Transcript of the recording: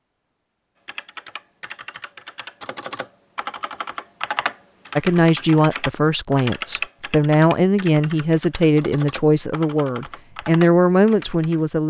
Recognized you at the first glance, though now and again he hesitated in the choice of a word, and there were moments when he was a